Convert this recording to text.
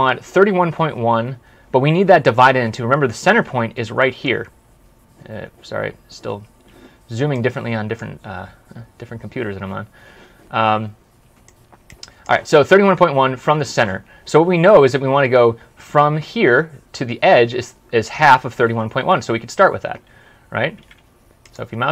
want 31.1, but we need that divided into, remember the center point is right here. Sorry, still zooming differently on different computers that I'm on. All right, so 31.1 from the center. So what we know is that we want to go from here to the edge is half of 31.1, so we could start with that, right? So if you mouse